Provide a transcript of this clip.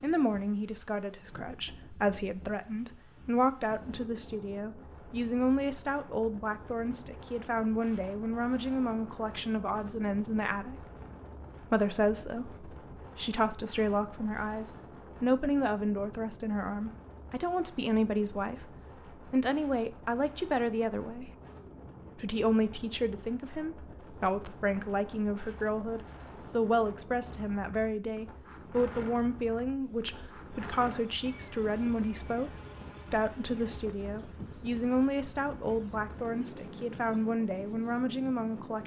In the morning he discarded his crutch, as he had threatened, and walked out into the studio, using only a stout old blackthorn stick he had found one day when rummaging among a collection of odds and ends in the attic. "Mother says so." She tossed a stray lock from her eyes, and opening the oven door thrust in her arm. "I don't want to be anybody's wife, and anyway, I liked you better the other way." Should he only teach her to think of him? Not with the frank liking of her girlhood, so well expressed to him that very day, but with the warm feeling which could cause her cheeks to redden when he spoke? He walked out into the studio, using only a stout old blackthorn stick he had found one day when rummaging among a collection